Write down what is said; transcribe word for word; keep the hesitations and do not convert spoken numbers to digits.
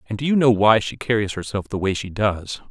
And do you know why she carries herself the way she does?